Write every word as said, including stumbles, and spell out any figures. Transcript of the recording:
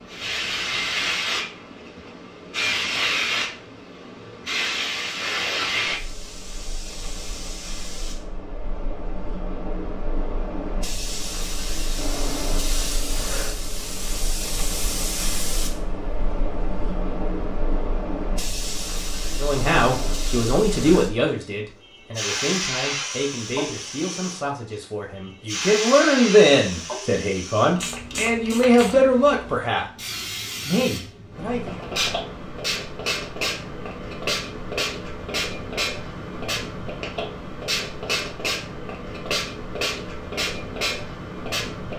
Knowing how, he was only to do what the others did, and at the same time, Hay conveyed to steal some sausages for him. You can learn then, said Haycon, and you may have better luck, perhaps. Nay, but I...